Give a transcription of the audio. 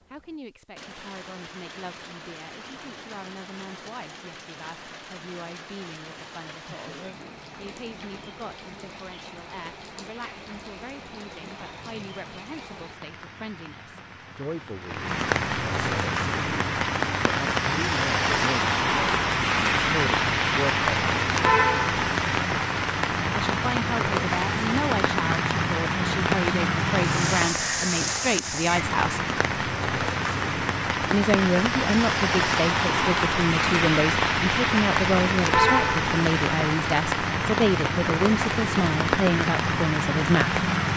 "How can you expect a paragon to make love to you, dear, if he thinks you are another man's wife?" Yetive asked, her blue eyes beaming with the fun of it all. He occasionally forgot his deferential air, and relaxed into a very pleasing but highly reprehensible state of friendliness. "Joyful will be my answer," she repeated. "Perhaps you know the name of my maiden. What have you to say?" "I shall find help over there, you know I shall," she thought, as she hurried over the frozen ground and made straight for the ice house. In his own room, he unlocked the big safe that stood between the two windows, and taking out the roll he had abstracted from Lady Eileen's desk, surveyed it with a whimsical smile playing about the corners of his mouth.